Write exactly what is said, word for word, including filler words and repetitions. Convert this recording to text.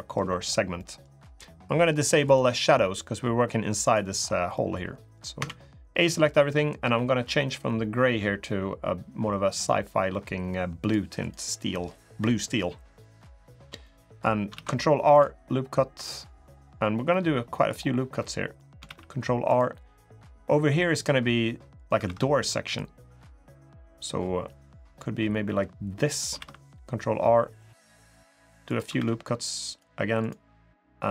corridor segment. I'm going to disable uh, shadows because we're working inside this uh, hole here. So A select everything, and I'm going to change from the gray here to a, more of a sci-fi looking uh, blue tint steel, blue steel. And Control R, loop cut, and we're going to do a, quite a few loop cuts here. Control R. Over here is going to be like a door section. So uh, could be maybe like this. Control R. Do a few loop cuts again.